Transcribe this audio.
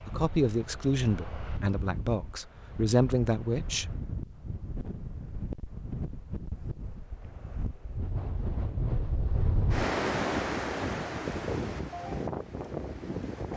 a copy of the exclusion book and a black box, resembling that which...